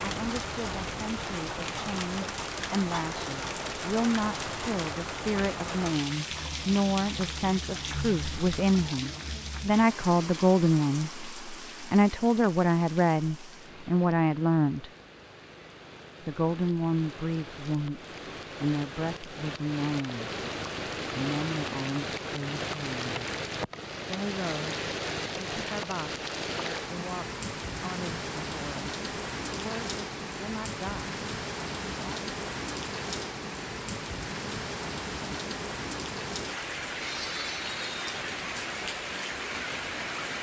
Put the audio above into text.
I understood that centuries of chains and lashes will not kill the spirit of man, nor the sense of truth within him. Then I called the Golden One, and I told her what I had read and what I had learned. The Golden One breathed once, and their breath was known, and then they all stayed silent. Then we rose, we took our box, we walked on into the forest. The word was she will not die. All the